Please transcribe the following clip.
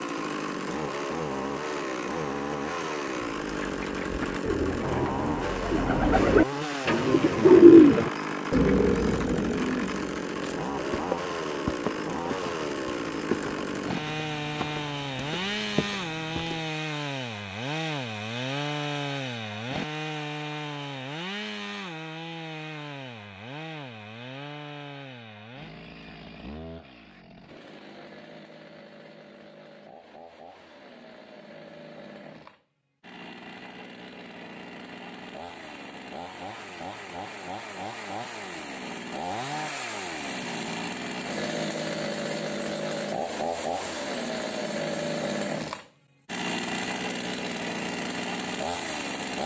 (no speech)